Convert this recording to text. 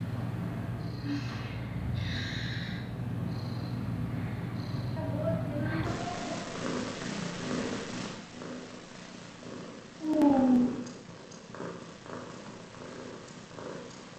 (no speech)